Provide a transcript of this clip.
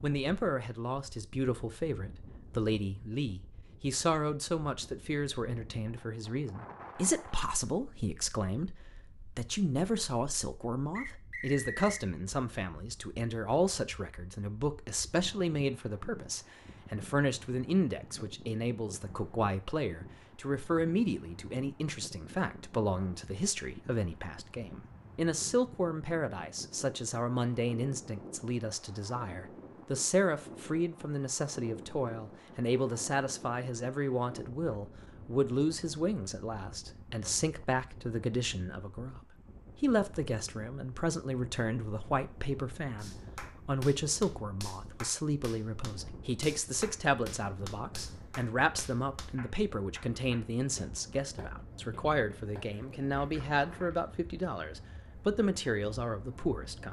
When the emperor had lost his beautiful favorite, the Lady Li, he sorrowed so much that fears were entertained for his reason. "Is it possible," he exclaimed, "that you never saw a silkworm moth?" It is the custom in some families to enter all such records in a book especially made for the purpose, and furnished with an index which enables the kokwai player to refer immediately to any interesting fact belonging to the history of any past game. In a silkworm paradise, such as our mundane instincts lead us to desire, the seraph, freed from the necessity of toil, and able to satisfy his every want at will, would lose his wings at last, and sink back to the condition of a grub. He left the guest room, and presently returned with a white paper fan, on which a silkworm moth was sleepily reposing. He takes the 6 tablets out of the box, and wraps them up in the paper which contained the incense guessed about. What's required for the game can now be had for about $50, but the materials are of the poorest kind.